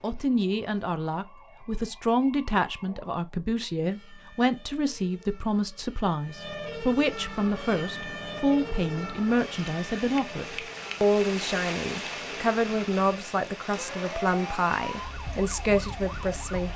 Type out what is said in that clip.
Ottigny and Arlac, with a strong detachment of arquebusiers, went to receive the promised supplies, for which from the first full payment in merchandise had been offered. Old and shiny, covered with knobs like the crust of a plum pie, and skirted with bristling